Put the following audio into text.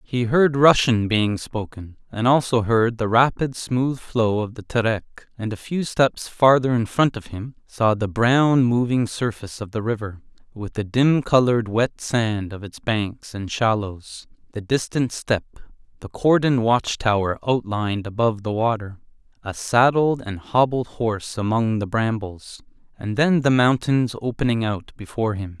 He heard Russian being spoken, and also heard the rapid, smooth flow of the Terek, and a few steps farther in front of him saw the brown, moving surface of the river, with the dim-colored wet sand of its banks and shallows, the distant steppe, the cordon watchtower outlined above the water, a saddled and hobbled horse among the brambles, and then the mountains opening out before him.